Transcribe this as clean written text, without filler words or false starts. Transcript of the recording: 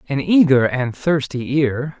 An eager and thirsty ear